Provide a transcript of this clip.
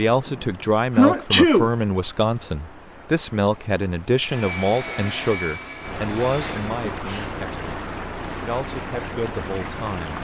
They also took dry milk from a firm in Wisconsin. This milk had an addition of malt and sugar, and was, in my opinion, excellent. It also kept good the whole time.